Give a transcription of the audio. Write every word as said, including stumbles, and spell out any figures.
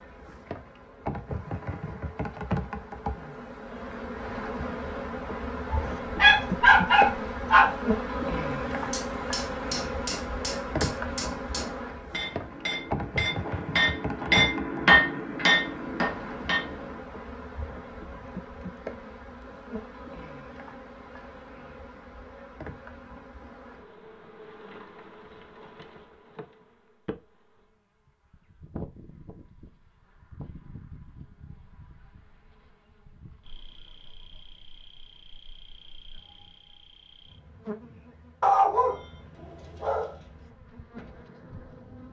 (no speech)